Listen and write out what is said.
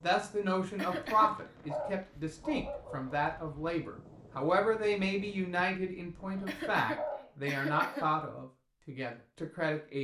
Thus the notion of profit is kept distinct from that of labor. However they may be united in point of fact, they are not thought of together. Socratic